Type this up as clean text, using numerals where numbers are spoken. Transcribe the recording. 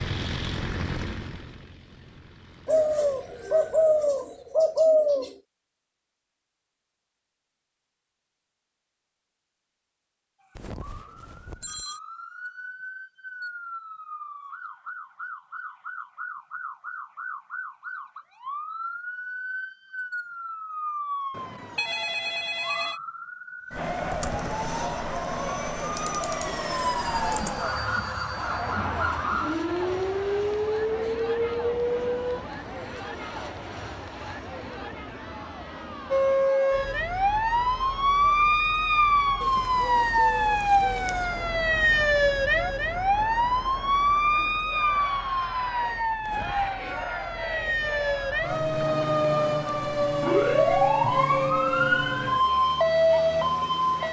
(no speech)